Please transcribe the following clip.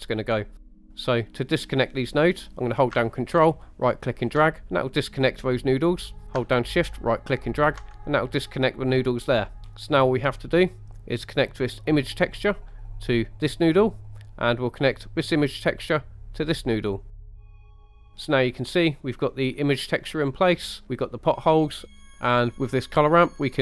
it's going to go. So to disconnect these nodes, I'm going to hold down Control, right click and drag, and that will disconnect those noodles. Hold down Shift, right click and drag, and that will disconnect the noodles there. So now all we have to do is connect this image texture to this noodle, and we'll connect this image texture to this noodle. So now you can see we've got the image texture in place, we've got the potholes, and with this color ramp we can